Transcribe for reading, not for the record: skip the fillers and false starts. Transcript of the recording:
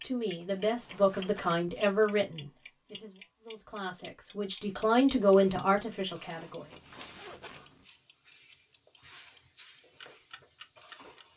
to me, the best book of the kind ever written. It is one of those classics which decline to go into artificial categories.